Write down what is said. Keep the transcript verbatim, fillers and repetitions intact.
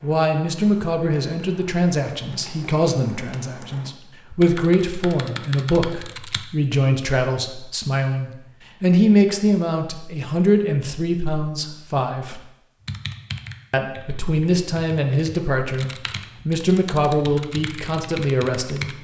Why, Mister Micawber has entered the transactions (he calls them transactions) with great form in a book," rejoined Traddles, smiling, "and he makes the amount a hundred and three pounds five. That, between this time and his departure, Mister Micawber will be constantly arrested.